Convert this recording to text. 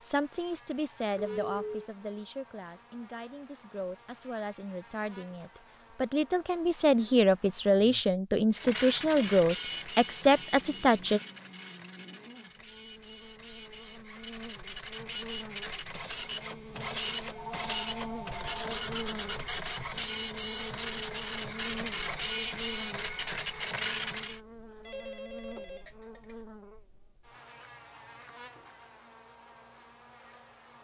Something is to be said of the office of the leisure class in guiding this growth as well as in retarding it. But little can be said here of its relation to institutional growth, except as it touches